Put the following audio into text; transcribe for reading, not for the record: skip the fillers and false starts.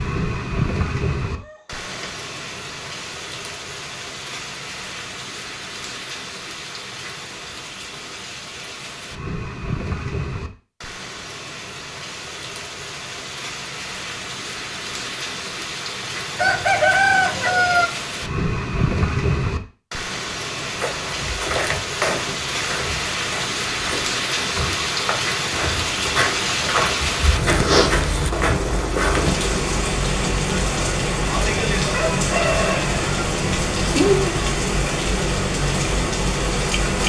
(no speech)